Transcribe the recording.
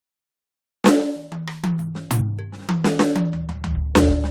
(no speech)